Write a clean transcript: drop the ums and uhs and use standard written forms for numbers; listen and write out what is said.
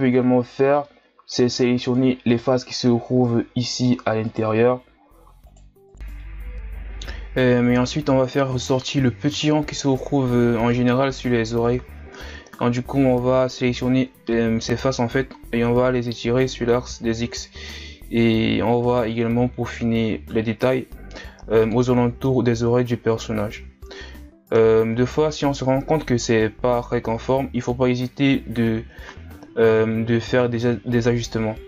peux également faire, c'est sélectionner les faces qui se trouvent ici à l'intérieur. Mais ensuite on va faire ressortir le petit rond qui se trouve en général sur les oreilles. Donc, du coup on va sélectionner ces faces en fait et on va les étirer sur l'axe des X, et on va également peaufiner les détails aux alentours des oreilles du personnage. Deux fois, si on se rend compte que c'est pas très conforme, il faut pas hésiter de faire des ajustements.